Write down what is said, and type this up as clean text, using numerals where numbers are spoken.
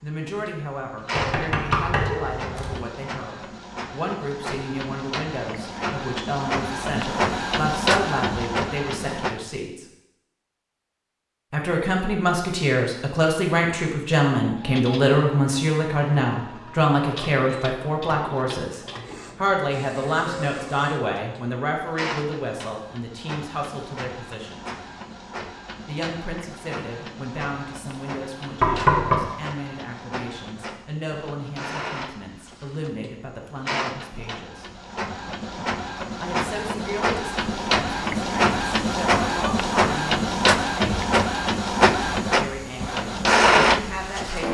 The majority, however, appeared to be highly delighted over what they heard. One group sitting near one of the windows, of which Eleanor was the center, laughed so loudly that they were set to their seats. After a company of musketeers, a closely ranked troop of gentlemen, came the litter of Monsieur le Cardinal, drawn like a carriage by 4 black horses. Hardly had the last notes died away when the referee blew the whistle and the teams hustled to their positions. The young prince exhibited, when bowing to some windows from which he showed animated acclamations, a noble and handsome countenance, illuminated by the flamboyant pages. I have so severely